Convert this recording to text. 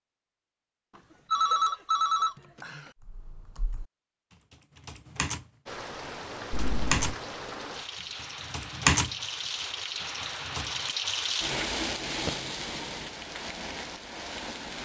(no speech)